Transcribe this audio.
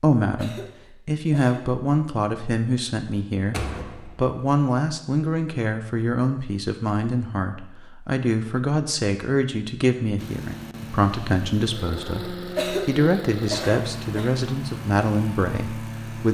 Oh, madam, if you have but one thought of him who sent me here, but one last lingering care for your own peace of mind and heart, I do, for God's sake, urge you to give me a hearing." Prompt attention disposed of, he directed his steps to the residence of Madeleine Bray,